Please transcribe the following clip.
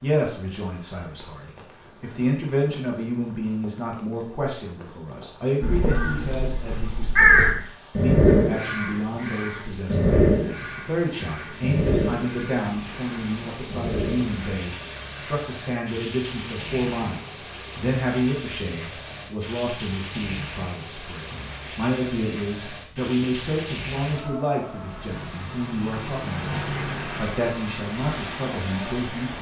Yes, rejoined Cyrus Harding. If the intervention of a human being is not more questionable for us, I agree that he has at his disposal means of action beyond those possessed by me. The third shot, aimed this time at the downs forming the upper side of Union Bay, struck the sand at a distance of 4 miles. Then, having ricocheted, was lost in the sea in a cloud of spray. My idea is that we may search as long as we like for this gentleman whom you are talking about, but that we shall not discover him till he